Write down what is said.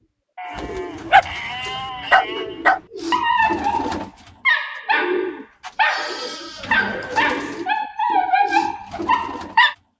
(no speech)